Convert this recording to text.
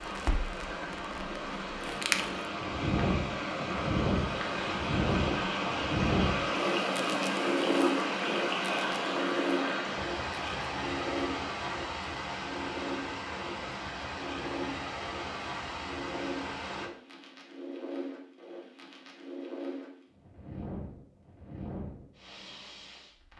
(no speech)